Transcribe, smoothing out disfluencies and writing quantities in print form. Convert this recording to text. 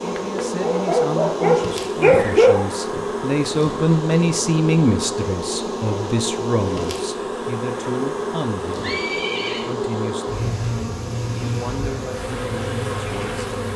Lays open many seeming mysteries of this romance, hitherto unrevealed, continues to wonder